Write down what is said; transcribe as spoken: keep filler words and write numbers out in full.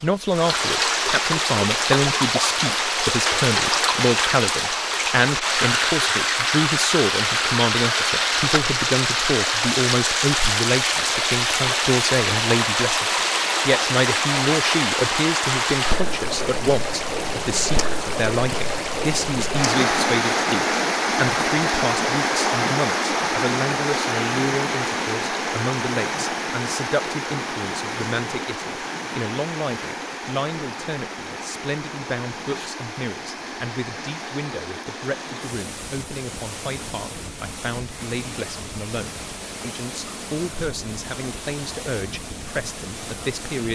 Not long afterwards, Captain Farmer fell into a dispute with his colonel, Lord Caliban, and, in the course of it, drew his sword on his commanding officer. People had begun to talk of the almost open relations between Count d'Orsay and Lady Blessington. Yet neither he nor she appears to have been conscious at once of the secret of their liking. This he was easily persuaded to do, and the three passed weeks and months of a languorous and alluring intercourse among the lakes and the seductive influence of romantic Italy, in a long library, lined alternately with splendidly bound books and mirrors, and with a deep window at the breadth of the room opening upon Hyde Park. I found Lady Blessington alone. Agents, all persons having claims to urge, pressed them at this period